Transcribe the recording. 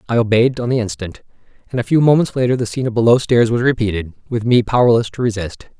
I obeyed on the instant, and a few moments later the scene of below stairs was repeated, with me powerless to resist.